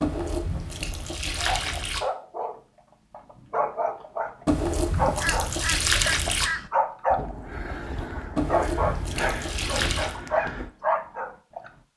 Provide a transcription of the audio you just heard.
(no speech)